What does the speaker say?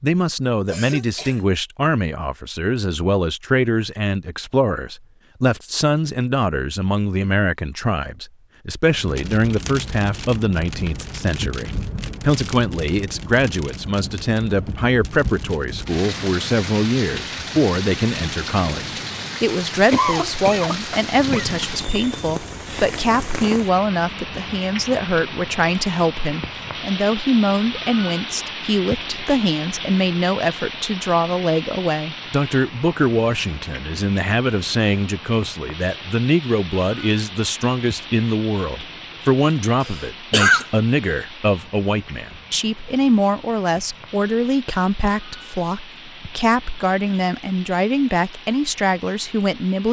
They must know that many distinguished army officers, as well as traders and explorers, left sons and daughters among the American tribes, especially during the first half of the 19th century. Consequently, its graduates must attend a higher preparatory school for several years before they can enter college. It was dreadfully swollen, and every touch was painful, but Cap knew well enough that the hands that hurt were trying to help him, and though he moaned and winced, he licked the hands and made no effort to draw the leg away. Dr. Booker Washington is in the habit of saying jocosely that the Negro blood is the strongest in the world, for one drop of it makes a nigger of a white man. Sheep in a more or less orderly, compact flock, Cap guarding them and driving back any stragglers who went nibbling